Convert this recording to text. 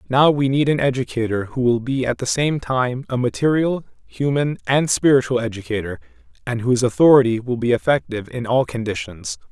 Now we need an educator who will be at the same time a material, human, and spiritual educator, and whose authority will be effective in all conditions.